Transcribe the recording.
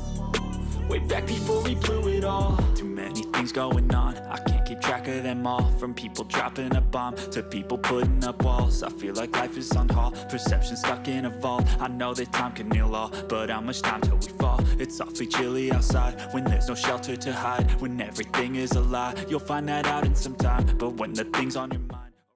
way back before we blew it all. Too many things going on, I can't keep track of them all. From people dropping a bomb to people putting up walls. I feel like life is on hold, perception stuck in a vault. I know that time can heal all, but how much time till we fall? It's awfully chilly outside when there's no shelter to hide. When everything is a lie, you'll find that out in some time. But when the things on your mind